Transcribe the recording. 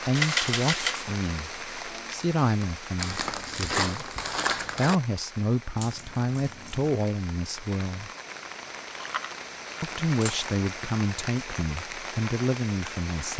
On to what end? Said I nothing to thee? Thou hast no pastime at all in this world. I often wish they would come and take me, and deliver me from myself.